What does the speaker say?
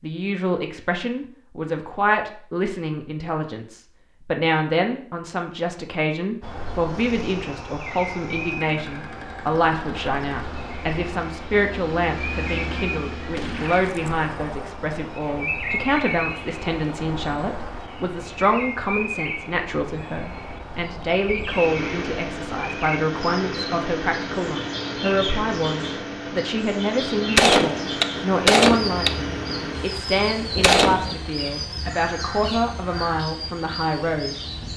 The usual expression was of quiet, listening intelligence, but now and then, on some just occasion, for vivid interest or wholesome indignation, a light would shine out, as if some spiritual lamp had been kindled which glowed behind those expressive orbs. To counterbalance this tendency in Charlotte was the strong common sense natural to her, and daily called into exercise by the requirements of her practical life. Her reply was that she had never seen him before, nor anyone like him. It stands in a plaster field, about a quarter of a mile from the high road,